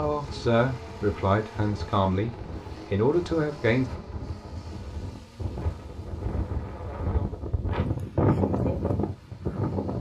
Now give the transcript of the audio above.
"Oh, sir," replied Hans calmly, "in order to have gained..."